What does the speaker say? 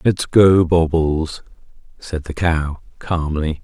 "Let's go, Bobbles," said the cow calmly.